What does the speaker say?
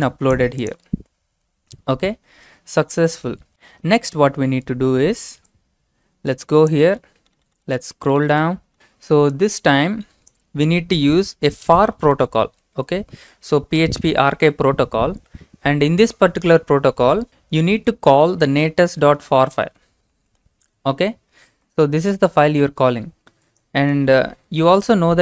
uploaded here. Okay, successful. Next what we need to do is, let's go here, let's scroll down. So this time we need to use a FAR protocol. Okay, so PHP archive protocol, and in this particular protocol you need to call the natus.far file. Okay, so this is the file you're calling, and you also know that